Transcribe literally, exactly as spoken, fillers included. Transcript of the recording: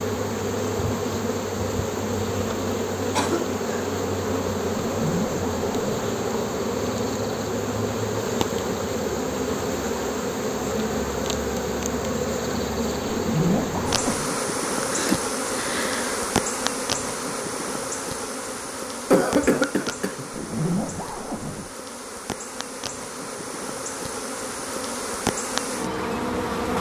(no speech)